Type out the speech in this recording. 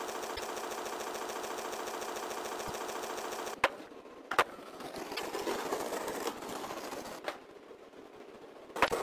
(no speech)